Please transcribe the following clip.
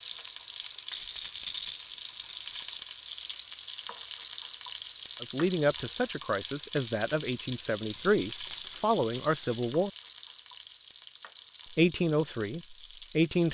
Leading up to such a crisis as that of 1873, following our Civil War. 1803, 1812,